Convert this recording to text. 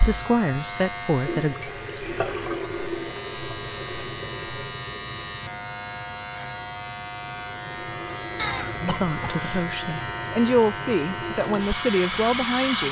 The squire set forth at a thought to the potion. And you will see that when the city is well behind you,